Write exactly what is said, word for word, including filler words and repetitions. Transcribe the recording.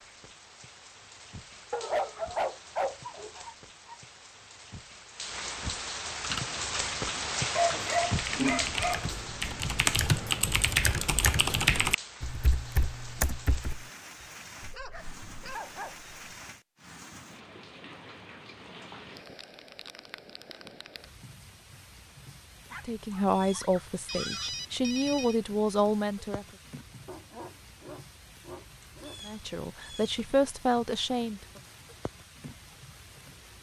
Taking her eyes off the stage, she knew what it was all meant to represent. Natural that she first felt ashamed